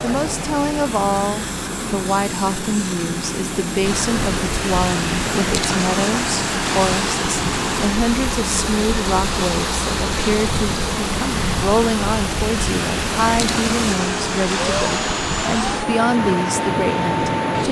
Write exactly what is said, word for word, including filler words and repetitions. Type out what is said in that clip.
The most telling of all the Weidhofen views is the basin of the Tuolumne with its meadows, forests, and hundreds of smooth rock waves that appear to come rolling on towards you like high heaving waves ready to break. And beyond these, the Great Mountain.